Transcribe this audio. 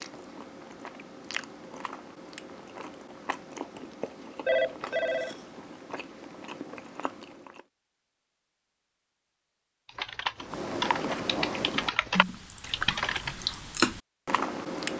(no speech)